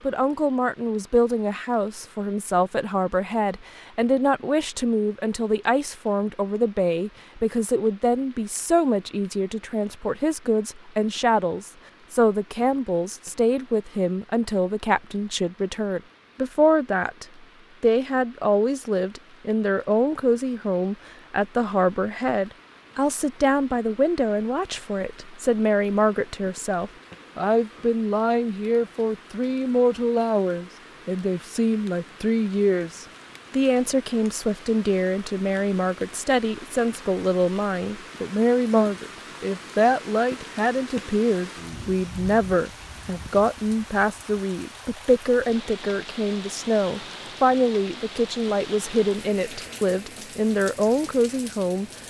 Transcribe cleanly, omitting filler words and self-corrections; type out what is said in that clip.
But Uncle Martin was building a house for himself at Harbor Head, and did not wish to move until the ice formed over the bay, because it would then be so much easier to transport his goods and chattels. So the Campbells stayed with him until the captain should return. Before that, they had always lived in their own cozy home at the Harbor Head. "I'll sit down by the window and watch for it," said Mary Margaret to herself. "I've been lying here for 3 mortal hours, and they've seemed like 3 years. The answer came swift and dear into Mary Margaret's steady, sensible little mind. "But Mary Margaret, if that light hadn't appeared, we'd never have gotten past the reed." But thicker and thicker came the snow. Finally, the kitchen light was hidden in it. Lived in their own cozy home